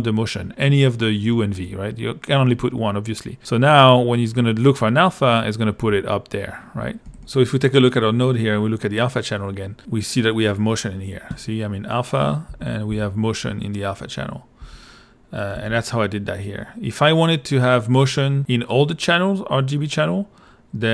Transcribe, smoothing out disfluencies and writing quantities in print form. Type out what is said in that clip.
the motion, any of the U and V, right? You can only put one, obviously. So now when he's going to look for an alpha, it's going to put it up there, right? So if we take a look at our node here, and we look at the alpha channel again, we see that we have motion in here. See, I'm in alpha, and we have motion in the alpha channel. And that's how I did that here. If I wanted to have motion in all the channels, RGB channel,